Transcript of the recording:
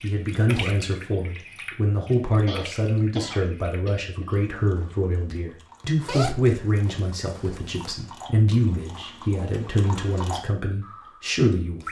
He had begun to answer forward, when the whole party was suddenly disturbed by the rush of a great herd of royal deer. "Do forthwith range myself with the gypsy. And you, Midge," he added, turning to one of his company, "surely you will